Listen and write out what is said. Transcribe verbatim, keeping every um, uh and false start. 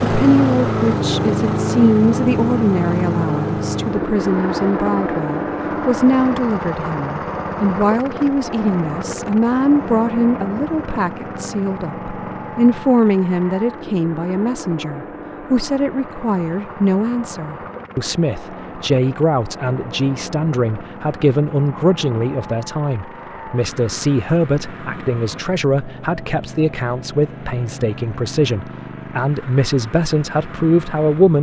Pennyworth, which is, it seems, the ordinary allowance to the prisoners in Bridewell, was now delivered him, and while he was eating this, a man brought him a little packet sealed up, informing him that it came by a messenger, who said it required no answer. Smith, J. Grout and G. Standring had given ungrudgingly of their time. Mister C. Herbert, acting as treasurer, had kept the accounts with painstaking precision, and Missus Besant had proved how a woman